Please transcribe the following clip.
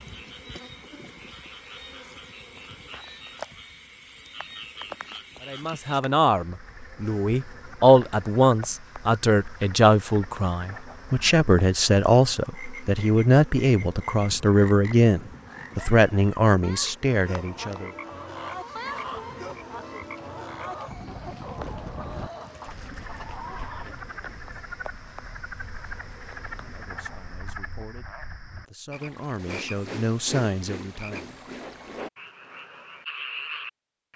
But I must have an arm, Louis all at once uttered a joyful cry. But Shepard had said also that he would not be able to cross the river again. The threatening armies stared at each other. Other spies reported that the Southern army showed no signs of retiring.